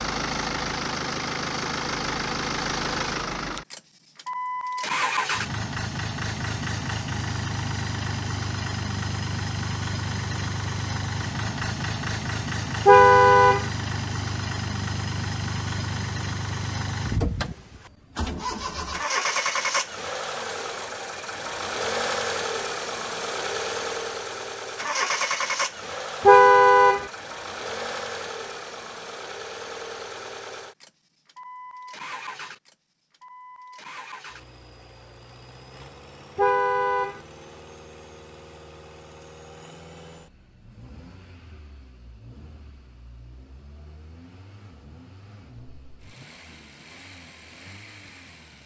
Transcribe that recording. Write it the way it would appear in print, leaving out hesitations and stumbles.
(no speech)